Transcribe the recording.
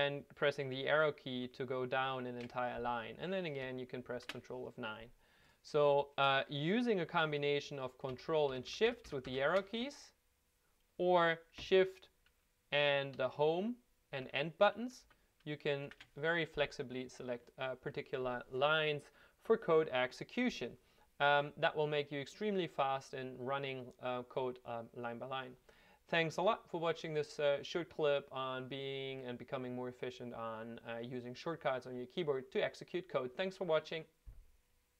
and pressing the arrow key to go down an entire line. And then again, you can press Control F9. So using a combination of Control and Shift with the arrow keys, or Shift and the Home and End buttons, you can very flexibly select particular lines for code execution. That will make you extremely fast in running code line by line. Thanks a lot for watching this short clip on being and becoming more efficient on using shortcuts on your keyboard to execute code. Thanks for watching.